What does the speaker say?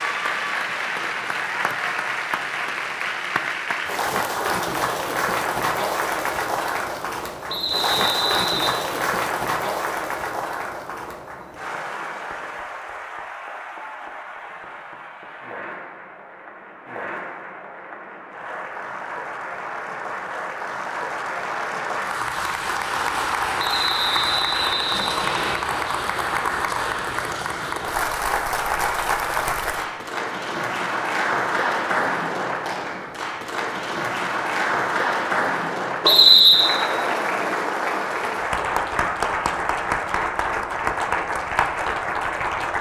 (no speech)